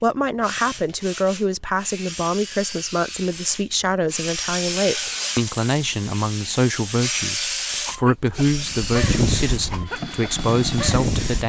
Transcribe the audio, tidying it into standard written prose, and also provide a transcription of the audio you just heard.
What might not happen to a girl who is passing the balmy Christmas months amid the sweet shadows of an Italian lake? Inclination among the social virtues, for it behooves the virtuous citizen to expose himself to the